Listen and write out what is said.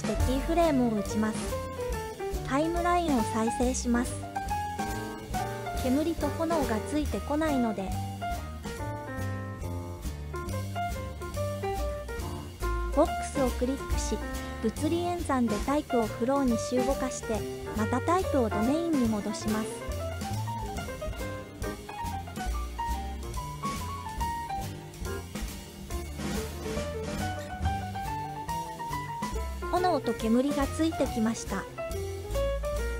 キーフレームを打ちます。タイムラインを再生します。煙と炎がついてこないので、ボックスをクリックし、物理演算でタイプをフローに集合化して、またタイプをドメインに戻します。炎と煙がついてきました。